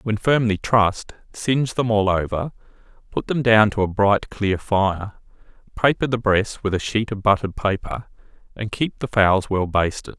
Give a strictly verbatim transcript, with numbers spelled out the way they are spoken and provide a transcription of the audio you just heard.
When firmly trussed, singe them all over, put them down to a bright clear fire, paper the breasts with a sheet of buttered paper, and keep the fowls well basted.